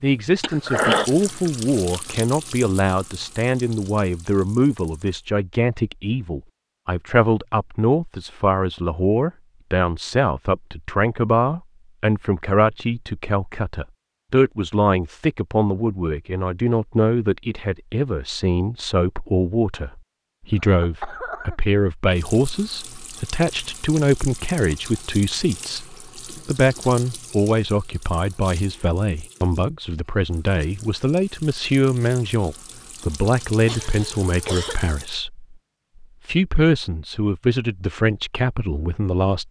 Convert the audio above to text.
The existence of the awful war cannot be allowed to stand in the way of the removal of this gigantic evil. I've travelled up north as far as Lahore, down south up to Tranquebar, and from Karachi to Calcutta. Dirt was lying thick upon the woodwork, and I do not know that it had ever seen soap or water. He drove a pair of bay horses, attached to an open carriage with 2 seats, the back one always occupied by his valet. Humbugs of the present day was the late Monsieur Mangin, the black-lead pencil maker of Paris. Few persons who have visited the French capital within the last